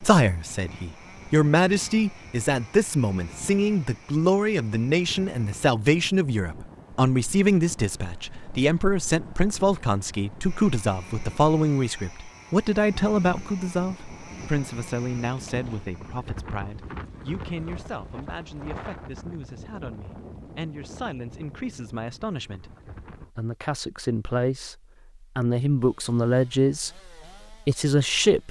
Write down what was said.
"Sire," said he, "Your Majesty is at this moment singing the glory of the nation and the salvation of Europe." On receiving this dispatch, the Emperor sent Prince Volkonsky to Kutuzov with the following rescript. "What did I tell about Kutuzov?" Prince Vasily now said with a prophet's pride. "You can yourself imagine the effect this news has had on me, and your silence increases my astonishment." And the cassocks in place, and the hymn books on the ledges. It is a ship